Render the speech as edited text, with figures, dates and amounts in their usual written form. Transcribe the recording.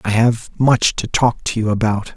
I have much to talk to you about.